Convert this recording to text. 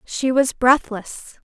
She was breathless.